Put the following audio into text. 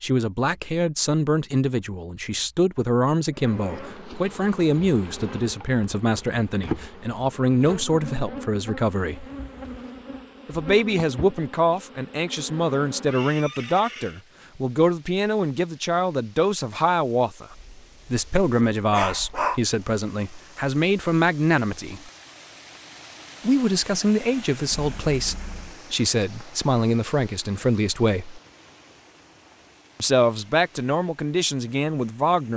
She was a black-haired, sunburnt individual, and she stood with her arms akimbo, quite frankly amused at the disappearance of Master Anthony, and offering no sort of help for his recovery. If a baby has whooping cough, an anxious mother, instead of ringing up the doctor, will go to the piano and give the child a dose of Hiawatha. "This pilgrimage of ours," he said presently, "has made for magnanimity." "We were discussing the age of this old place," she said, smiling in the frankest and friendliest way. Ourselves back to normal conditions again with Wagner